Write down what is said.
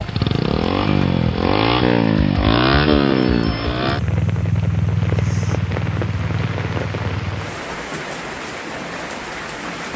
(no speech)